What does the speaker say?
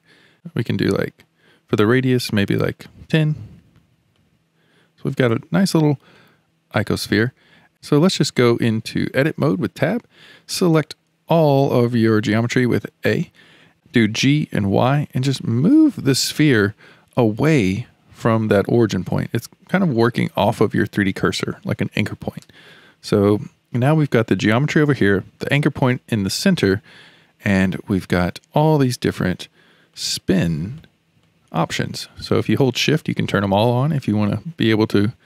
We can do like, for the radius, maybe like 10. So we've got a nice little icosphere. So let's just go into edit mode with tab, select all of your geometry with A, do G and Y, and just move the sphere away from that origin point. It's kind of working off of your 3D cursor, like an anchor point. So now we've got the geometry over here, the anchor point in the center, and we've got all these different spin options. So if you hold shift, you can turn them all on if you want to be able to